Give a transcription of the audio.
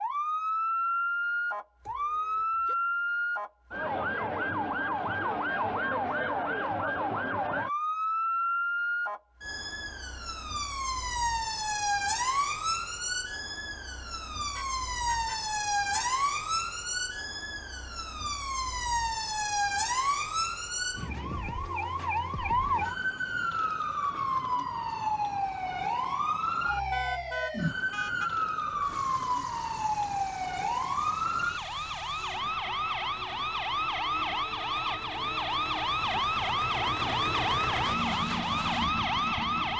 (no speech)